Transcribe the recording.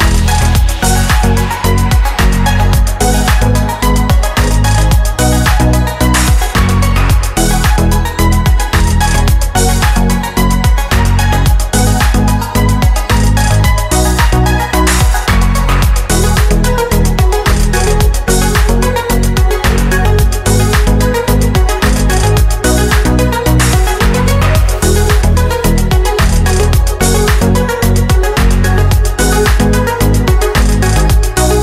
(no speech)